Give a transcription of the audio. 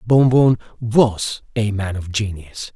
Bon Bon was a man of genius.